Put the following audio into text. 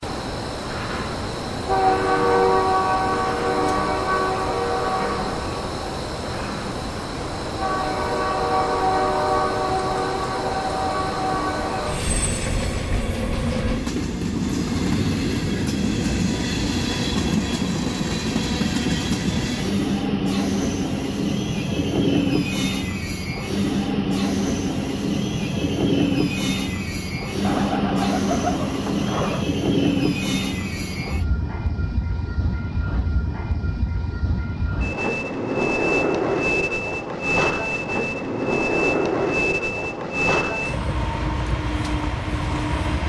(no speech)